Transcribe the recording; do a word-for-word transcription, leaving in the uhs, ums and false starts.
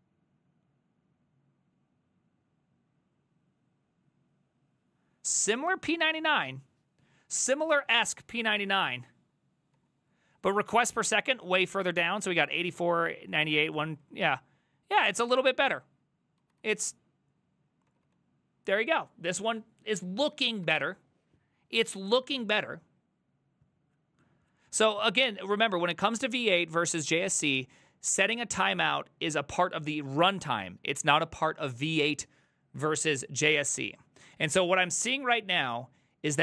Similar P ninety-nine. Similar-esque P ninety-nine. But requests per second, way further down. So we got eighty-four, ninety-eight, one. Yeah. Yeah, it's a little bit better. It's, there you go. This one is looking better. It's looking better. So again, remember, when it comes to V eight versus J S C, setting a timeout is a part of the runtime. It's not a part of V eight versus J S C. And so what I'm seeing right now